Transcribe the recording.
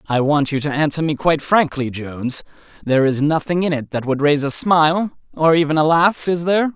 I want you to answer me quite frankly, Jones. There is nothing in it that would raise a smile, or even a laugh, is there?